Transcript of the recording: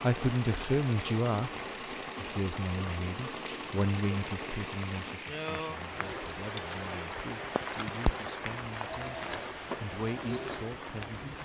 I couldn't affirm that you are, observed my young lady, wondering if his pertinacious assertion involved a love of merely improved, to agree to spend the inheritance, and weigh each thought presently